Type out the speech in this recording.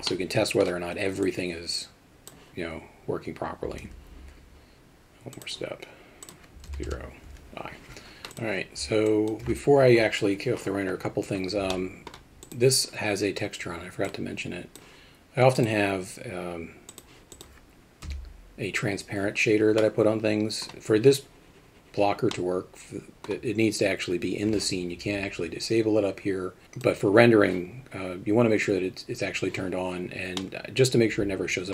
So we can test whether or not everything is, working properly. One more step. 0, I. All right, so before I actually kick off the render, a couple things. This has a texture on it. I forgot to mention it. I often have a transparent shader that I put on things. For this blocker to work, it needs to actually be in the scene. You can't actually disable it up here. But for rendering, you want to make sure that it's actually turned on, and just to make sure it never shows up